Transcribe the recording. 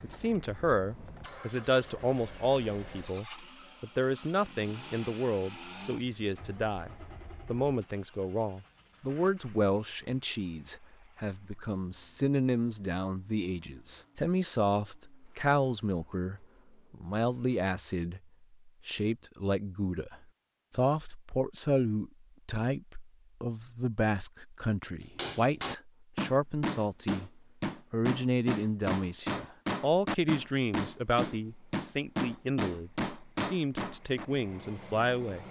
It seemed to her, as it does to almost all young people, that there is nothing in the world so easy as to die, the moment things go wrong. The words Welsh and cheese have become synonyms down the ages. Semi-soft, cow's milker, mildly acid, shaped like Gouda. Soft Port Salut type of the Basque country. White, sharp and salty, originated in Dalmatia. All Katie's dreams about the saintly invalid seemed to take wings and fly away.